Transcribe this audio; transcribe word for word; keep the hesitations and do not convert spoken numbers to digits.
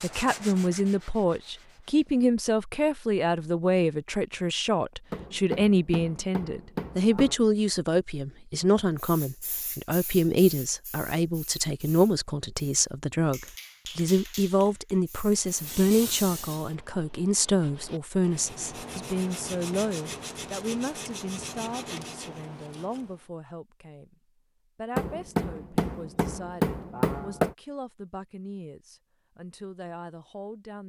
The captain was in the porch, keeping himself carefully out of the way of a treacherous shot, should any be intended. The habitual use of opium is not uncommon, and opium eaters are able to take enormous quantities of the drug. It is evolved in the process of burning charcoal and coke in stoves or furnaces. It was being so low that we must have been starved into surrender long before help came. But our best hope, it was decided, was to kill off the buccaneers until they either hauled down